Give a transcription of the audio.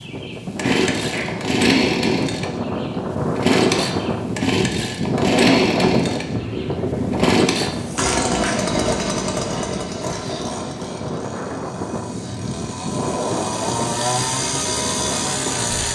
(no speech)